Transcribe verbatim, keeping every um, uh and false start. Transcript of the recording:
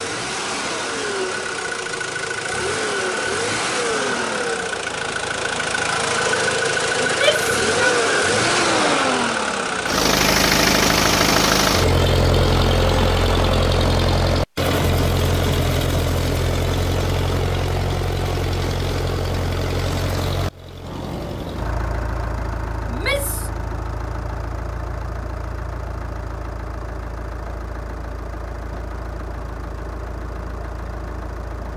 (no speech)